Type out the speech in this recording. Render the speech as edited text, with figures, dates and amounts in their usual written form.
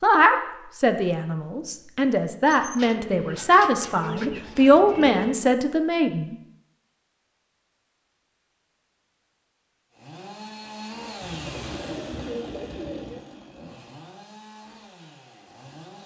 "Ah!" said the animals, and as that meant they were satisfied, the old man said to the maiden: